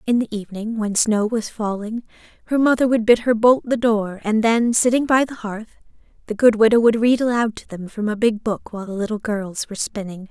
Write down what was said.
In the evening, when snow was falling, her mother would bid her bolt the door, and then, sitting by the hearth, the good widow would read aloud to them from a big book while the little girls were spinning.